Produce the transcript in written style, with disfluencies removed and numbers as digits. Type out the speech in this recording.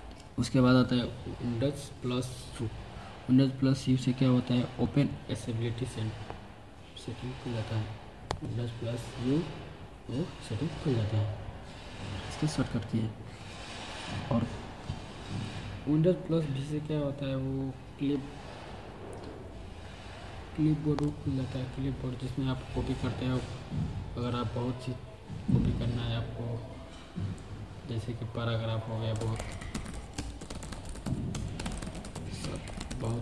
उसके बाद आता है Windows plus you. Windows plus you से क्या होता है, ओपन एसेबिलिटी सेटिंग खुल जाता है। विंडोज प्लस यू वो सेटिंग खुल जाता है, इसके शॉर्टकट की है। और विंडोज प्लस भी से क्या होता है, वो क्लिपबोर्ड खुल जाता है। क्लिपबोर्ड जिसमें आप कॉपी करते हो, अगर आप बहुत सी कॉपी करना है आपको, जैसे कि पैराग्राफ हो गया, बहुत